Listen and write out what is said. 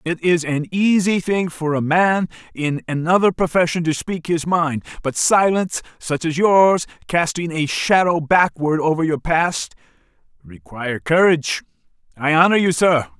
It is an easy thing for a man in another profession to speak his mind, but silence, such as yours, casting a shadow backward over your past, require courage. I honor you, sir.